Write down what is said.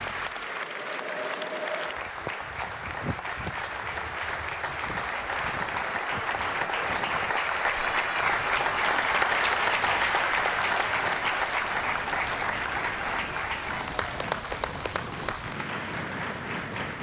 (no speech)